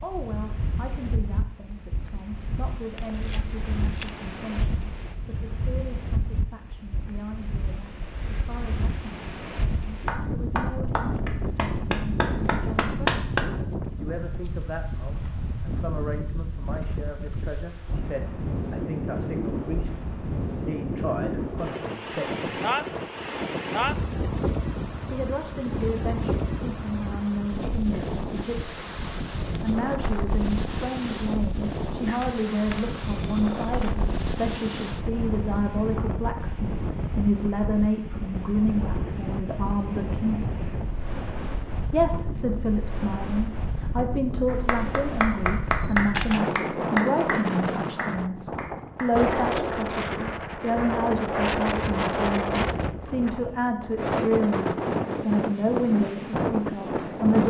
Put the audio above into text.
Oh, well, I can do that then, said Tom, not with any epigrammatic intention, but the serious satisfaction of the idea that, as far as I can understand, there was no danger of Jack finding poor Johnny Branch. "Did you ever think of that, Mum, and some arrangement for my share of this treasure?" she said. "I think our signal's reached them. Indeed, tried and constantly checked." "Not!" She had rushed into the adventure of seeking her unknown kindred at the gypsies, and now she was in this strange lane she hardly dared look upon one side of it, lest she should see the diabolical blacksmith in his leathern apron grinning at her with arms akimbo. "Yes," said Philip, smiling, "I've been taught Latin and Greek and mathematics and writing and such things." Low-thatched cottages, the only houses they passed in this lane, seemed to add to its dreariness. They had no windows to speak of, and the